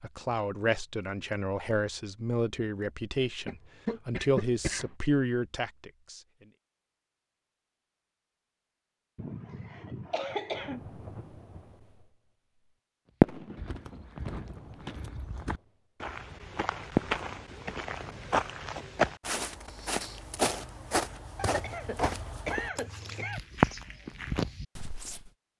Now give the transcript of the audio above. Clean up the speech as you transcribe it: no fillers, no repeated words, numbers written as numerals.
A cloud rested on General Harris's military reputation until his superior tactics.